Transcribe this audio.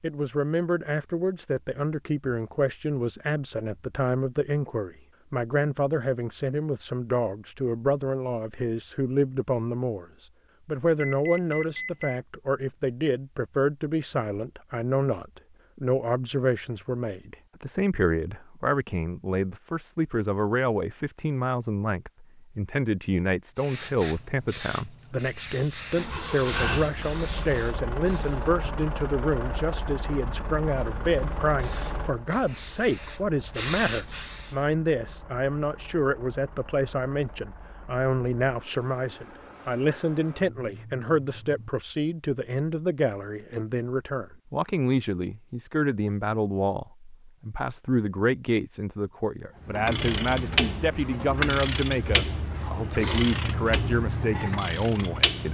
It was remembered afterwards that the underkeeper in question was absent at the time of the inquiry, my grandfather having sent him with some dogs to a brother in law of his who lived upon the moors; but whether no one noticed the fact, or if they did, preferred to be silent, I know not. No observations were made. At the same period, Barbicane laid the first sleepers of a railway 15 miles in length, intended to unite Stones Hill with Tampa Town. The next instant there was a rush on the stairs, and Linton burst into the room just as he had sprung out of bed, crying, "For God's sake, what is the matter?" Mind this, I am not sure it was at the place I mention. I only now surmise it. I listened intently, and heard the step proceed to the end of the gallery, and then return. Walking leisurely, he skirted the embattled wall, and passed through the great gates into the courtyard. "But as His Majesty's Deputy Governor of Jamaica, I'll take leave to correct your mistake in my own way.